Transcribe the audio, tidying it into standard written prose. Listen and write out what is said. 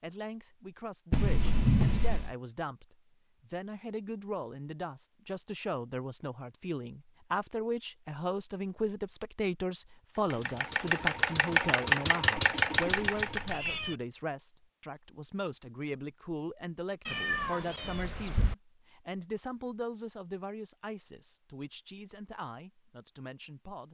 At length we crossed the bridge, and there I was dumped. Then I had a good roll in the dust, just to show there was no hard feeling, after which a host of inquisitive spectators followed us to the Paxton Hotel in Omaha, where we were to have a 2 days' rest. The tract was most agreeably cool and delectable for that summer season, and the sample doses of the various ices to which Cheese and I, not to mention Pod,